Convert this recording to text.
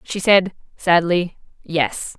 She said, sadly, yes.